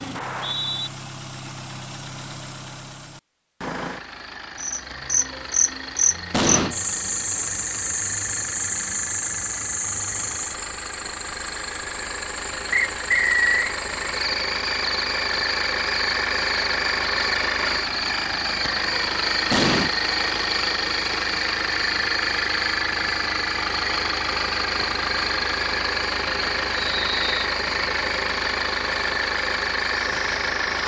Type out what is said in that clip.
(no speech)